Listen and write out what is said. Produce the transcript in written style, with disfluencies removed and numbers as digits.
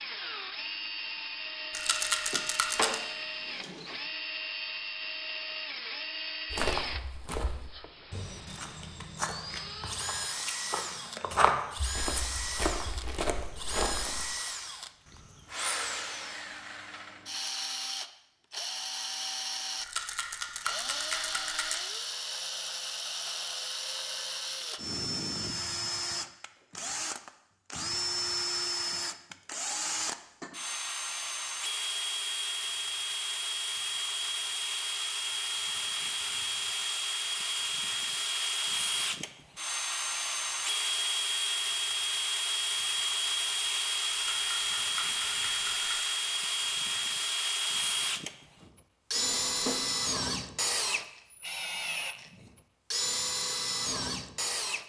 (no speech)